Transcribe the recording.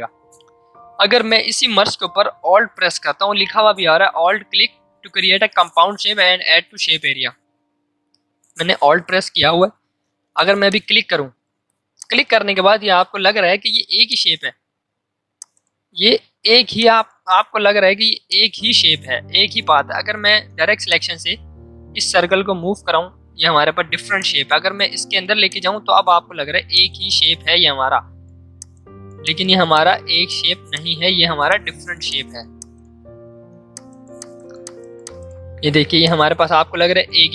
अगर मैं इसी मर्ज के ऊपर ऑल्ट प्रेस करता हूँ, लिखा हुआ भी आ रहा है alt click to create a compound shape and add to shape area. मैंने ऑल्ट प्रेस किया हुआ है। अगर मैं अभी क्लिक करूँ, क्लिक करने के बाद ये आपको लग रहा है कि ये एक ही शेप है, ये एक ही आपको लग रहा है कि ये एक ही शेप है, एक ही पाथ है। अगर मैं डायरेक्ट सिलेक्शन से इस सर्कल को मूव कराऊँ, ये हमारे पास डिफरेंट शेप है। अगर मैं इसके अंदर लेके जाऊँ तो अब आपको लग रहा है एक ही शेप है ये हमारा, लेकिन ये हमारा एक शेप नहीं है, ये हमारा डिफरेंट शेप है। ये देखिए, ये हमारे पास आपको लग रहा है एक